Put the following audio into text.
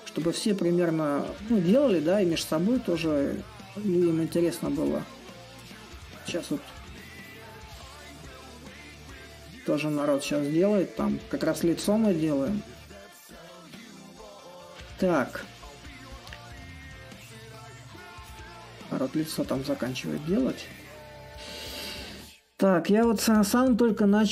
чтобы все примерно делали, да, и между собой тоже людям интересно было. Сейчас вот тоже народ сейчас делает, там как раз лицо мы делаем. Так. Народ лицо там заканчивает делать. Так, я вот сам только начал